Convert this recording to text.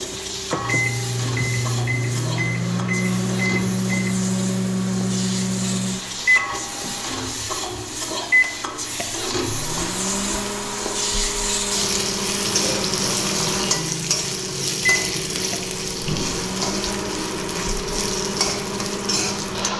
(no speech)